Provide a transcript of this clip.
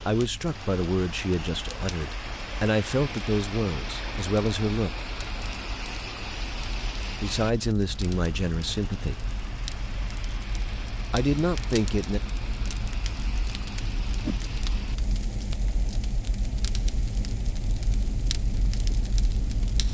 I was struck by the words she had just uttered, and I felt that those words, as well as her look, besides enlisting my generous sympathy, I did not think it